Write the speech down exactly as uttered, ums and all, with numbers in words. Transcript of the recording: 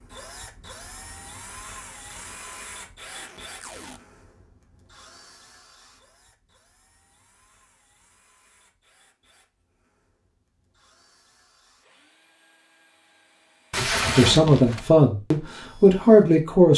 For some of that fun would hardly correspond